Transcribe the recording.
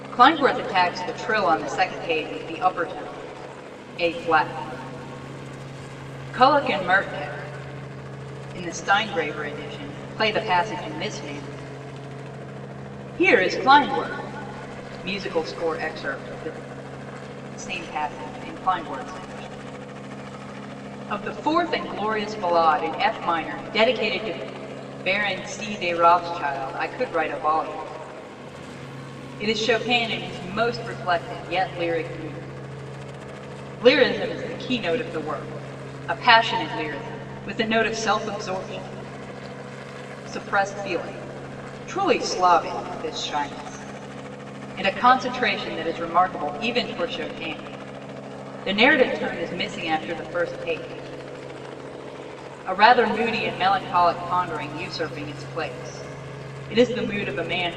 Klindworth attacks the trill on the second page with the upper tone, A flat. Kullak and Mertke, in the Steingraber edition, play the passage in this manner. Here is Klindworth, musical score excerpt of the same passage in Klindworth's edition. Of the fourth and glorious ballade in F minor, dedicated to Baron C. de Rothschild, I could write a volume. It is Chopin in his most reflective, yet lyric mood. Lyrism is the keynote of the work, a passionate lyrism, with a note of self-absorption, suppressed feeling, truly Slavic, this shyness, and a concentration that is remarkable even for Chopin. The narrative tone is missing after the first page, a rather moody and melancholic pondering usurping its place. It is the mood of a man